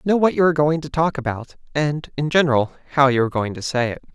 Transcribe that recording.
Know what you are going to talk about, and, in general, how you are going to say it.